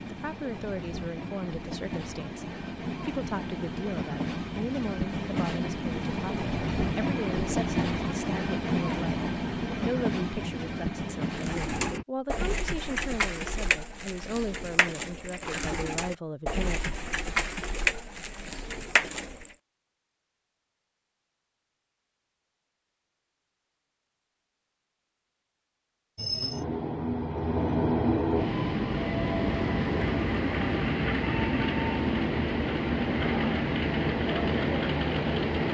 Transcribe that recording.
The proper authorities were informed of the circumstance. People talked a good deal about it, and in the morning the body was carried to the hospital. Every day the sex scenes in the stagnant pool of life. No lovely picture reflects itself therein. While the conversation turned on this subject, it was only for a moment interrupted by the arrival of a general